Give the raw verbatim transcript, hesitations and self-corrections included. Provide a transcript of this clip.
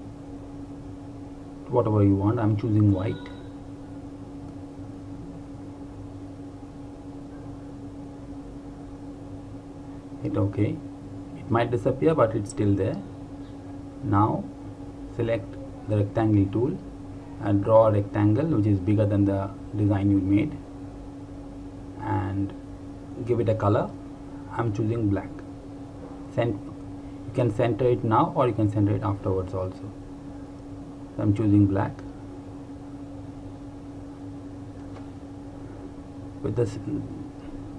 whatever you want. I'm choosing white. Hit OK. It might disappear, but it's still there. Now select the rectangle tool and draw a rectangle which is bigger than the design you made, and give it a color. I'm choosing black. Cent you can center it now, or you can center it afterwards also. So I'm choosing black. With this,